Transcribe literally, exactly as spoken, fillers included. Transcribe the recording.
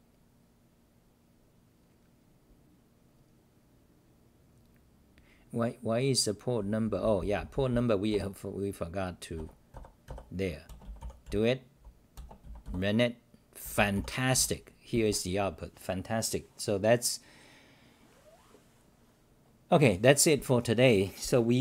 Why why is the port number? Oh yeah, port number we have, we forgot to there. Do it. Run it. Fantastic. Here is the output. Fantastic. So that's okay. That's it for today. So we